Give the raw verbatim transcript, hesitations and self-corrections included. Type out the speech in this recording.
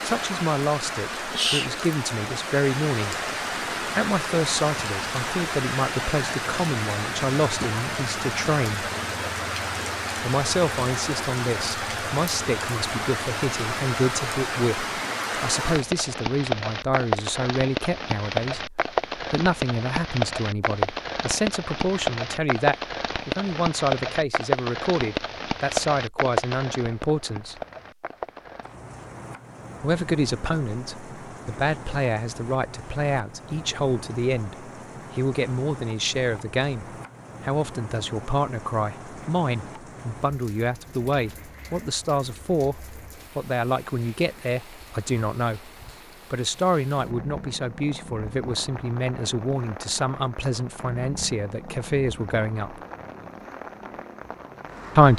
touches my elastic, for it was given to me this very morning. At my first sight of it, I thought that it might replace the common one which I lost in the Easter train. For myself, I insist on this. My stick must be good for hitting and good to hit with. I suppose this is the reason why diaries are so rarely kept nowadays. That nothing ever happens to anybody. The sense of proportion will tell you that, if only one side of a case is ever recorded, that side acquires an undue importance. However good his opponent, the bad player has the right to play out each hole to the end. He will get more than his share of the game. How often does your partner cry, "Mine," and bundle you out of the way? What the stars are for, what they are like when you get there, I do not know. But a starry night would not be so beautiful if it was simply meant as a warning to some unpleasant financier that cafes were going up. Time